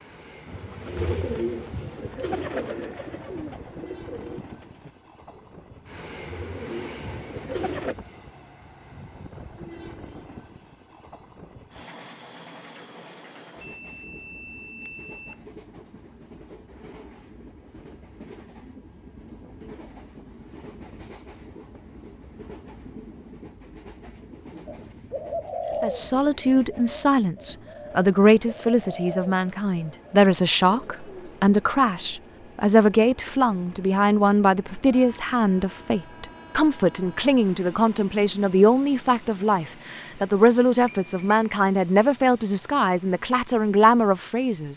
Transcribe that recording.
As solitude and silence are the greatest felicities of mankind, there is a shock and a crash, as of a gate flung to behind one by the perfidious hand of fate. Comfort in clinging to the contemplation of the only fact of life that the resolute efforts of mankind had never failed to disguise in the clatter and glamour of phrases,